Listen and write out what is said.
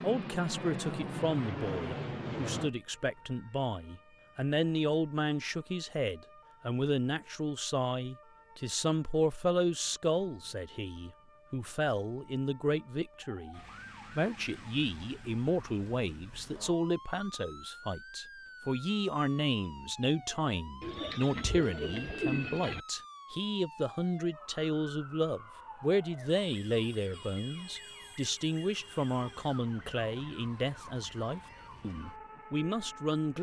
Old Caspar took it from the boy, who stood expectant by, and then the old man shook his head, and with a natural sigh, "'Tis some poor fellow's skull," said he, "who fell in the great victory. Vouch it ye, immortal waves, that's all Lepanto's fight, for ye are names no time nor tyranny can blight. He of the 100 tales of love, where did they lay their bones, distinguished from our common clay in death as life? We must run